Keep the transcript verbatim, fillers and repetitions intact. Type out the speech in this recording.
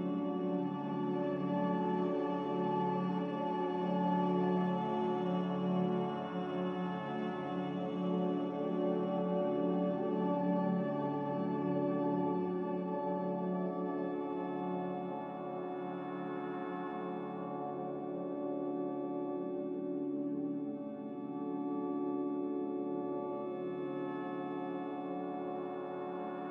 (no speech)